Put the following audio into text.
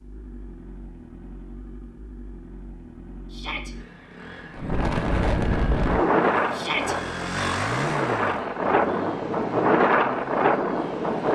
Shit! Shit!